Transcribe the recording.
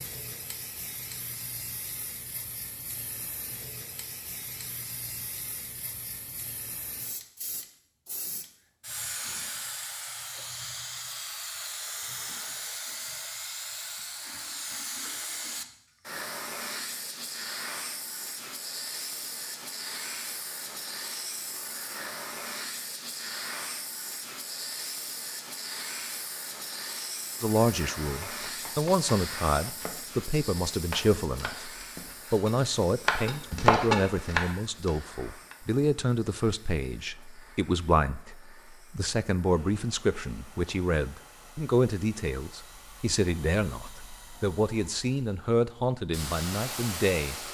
The largest rule, and once on a time, the paper must have been cheerful enough. But when I saw it, paint, paper, and everything were most doleful. Billy had turned to the first page. It was blank. The second bore a brief inscription, which he read. He didn't go into details. He said he dare not. That what he had seen and heard haunted him by night and day,